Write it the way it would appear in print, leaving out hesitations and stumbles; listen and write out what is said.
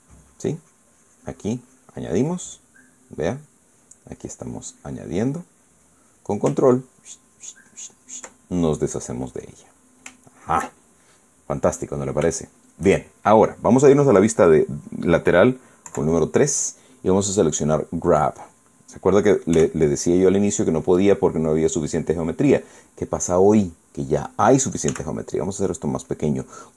¿sí? Aquí añadimos, vean, aquí estamos añadiendo. Con control nos deshacemos de ella. ¡Ajá! Fantástico, ¿no le parece? Bien, ahora vamos a irnos a la vista lateral con el número 3 y vamos a seleccionar Grab. ¿Se acuerda que le decía yo al inicio que no podía porque no había suficiente geometría? ¿Qué pasa hoy? Que ya hay suficiente geometría. Vamos a hacer esto más pequeño.